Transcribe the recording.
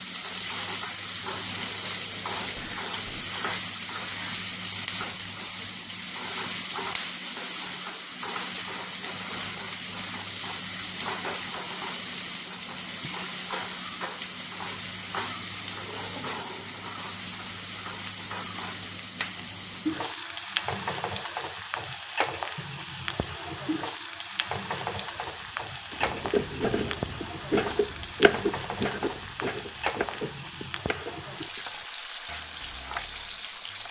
(no speech)